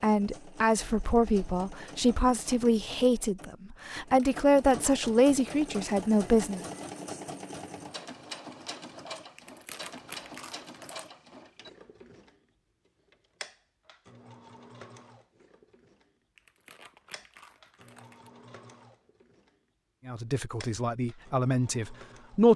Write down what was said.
And as for poor people, she positively hated them, and declared that such lazy creatures had no business. Out of difficulties like the Alimentive, nor